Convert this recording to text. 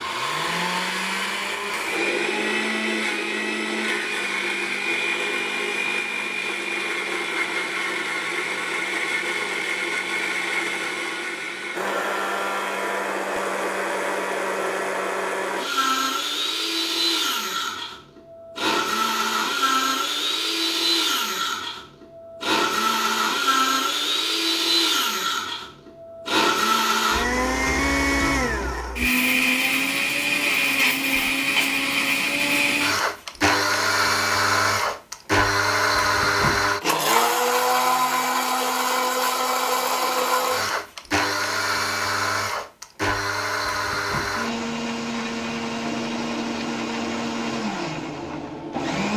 (no speech)